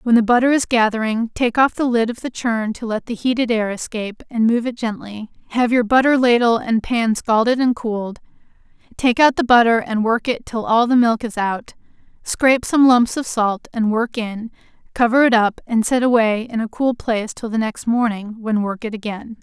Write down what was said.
When the butter is gathering, take off the lid of the churn to let the heated air escape and move it gently. Have your butter ladle and pan scalded and cooled. Take out the butter and work it till all the milk is out. Scrape some lumps of salt and work in. Cover it up and set away in a cool place till the next morning, when work it again.